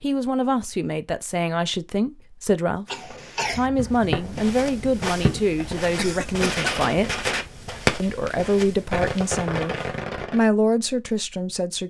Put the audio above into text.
He was one of us who made that saying, I should think, said Ralph. Time is money, and very good money too, to those who reckon interest by it. And or ever we depart in sunder. My lord Sir Tristram, said Sir